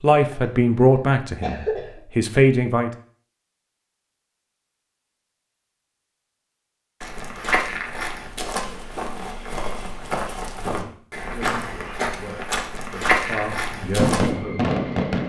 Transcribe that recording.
Life had been brought back to him, his fading light.